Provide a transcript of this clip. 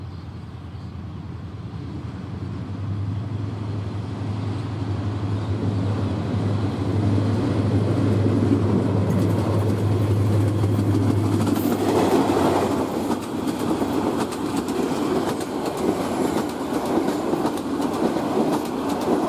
(no speech)